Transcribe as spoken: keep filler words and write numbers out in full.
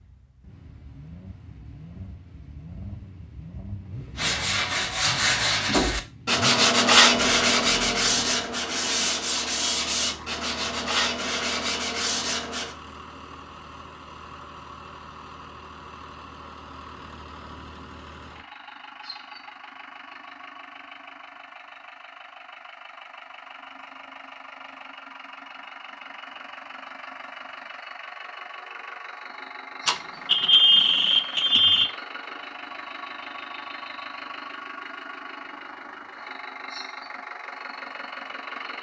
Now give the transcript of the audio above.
(no speech)